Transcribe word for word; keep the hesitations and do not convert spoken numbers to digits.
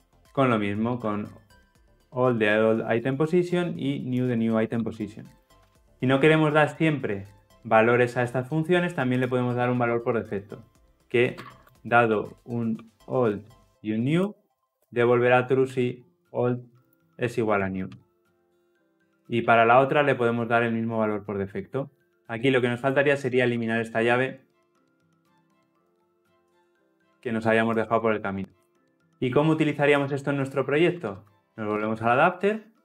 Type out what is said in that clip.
con lo mismo, con all the old item position y new the new item position. Si no queremos dar siempre valores a estas funciones, también le podemos dar un valor por defecto, que dado un old y un new, devolverá true si old es igual a new. Y para la otra le podemos dar el mismo valor por defecto. Aquí lo que nos faltaría sería eliminar esta llave que nos habíamos dejado por el camino. ¿Y cómo utilizaríamos esto en nuestro proyecto? Nos volvemos al adapter